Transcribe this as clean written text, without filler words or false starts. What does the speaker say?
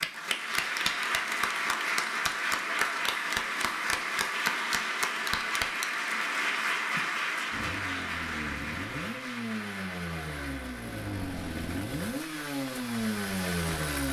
(no speech)